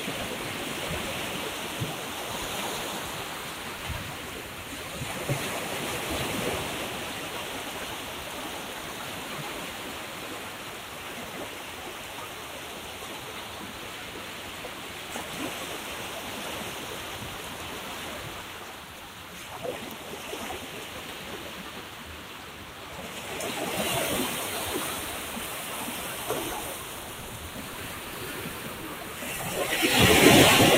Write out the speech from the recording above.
(no speech)